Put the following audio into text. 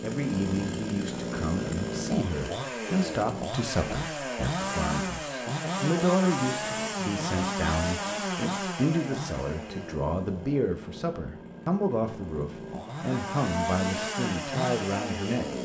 Every evening he used to come and see her, and stop to supper at the farmhouse. And the daughter used to be sent down into the cellar to draw the beer for supper, tumbled off the roof, and hung by the string tied round her neck.